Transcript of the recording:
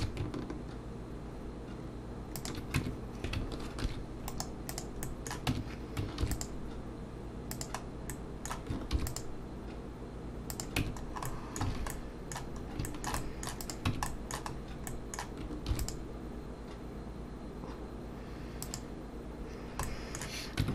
(no speech)